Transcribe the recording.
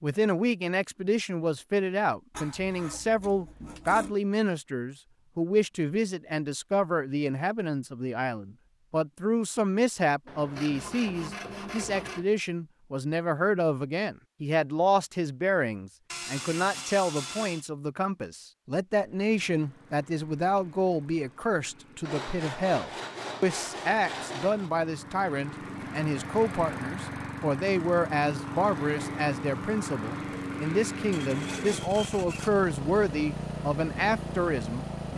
Within a week, an expedition was fitted out, containing several godly ministers who wished to visit and discover the inhabitants of the island. But through some mishap of the seas, this expedition was never heard of again. He had lost his bearings and could not tell the points of the compass. Let that nation that is without goal be accursed to the pit of hell. With acts done by this tyrant and his co-partners, for they were as barbarous as their principal, in this kingdom this also occurs worthy of an aphorism